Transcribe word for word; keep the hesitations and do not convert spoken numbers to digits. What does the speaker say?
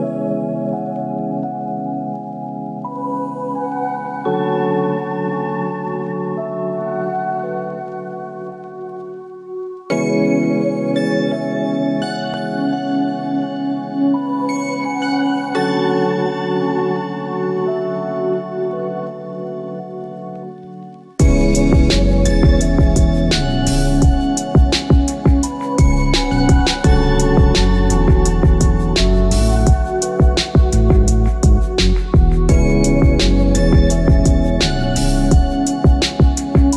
(no speech)